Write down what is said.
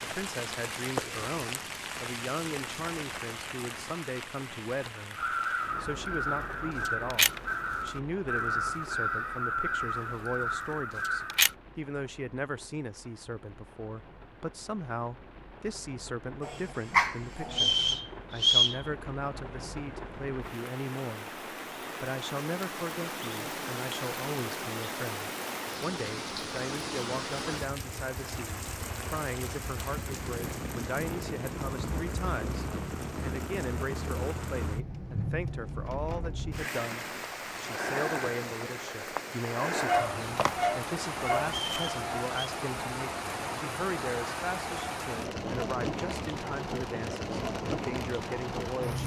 The princess had dreams of her own, of a young and charming prince who would someday come to wed her, so she was not pleased at all. She knew that it was a sea serpent from the pictures in her royal storybooks, even though she had never seen a sea serpent before. But somehow, this sea serpent looked different in the picture. I shall never come out of the sea to play with you any more, but I shall never forget you, and I shall always be your friend. One day, Dionysia walked up and down beside the sea, crying as if her heart would break. When Dionysia had promised 3 times, and again embraced her old playmate, and thanked her for all that she had done, she sailed away in the little ship. You may also tell him that this is the last present you will ask him to make. She hurried there as fast as she could, and arrived just in time for the dances, in danger of getting her royal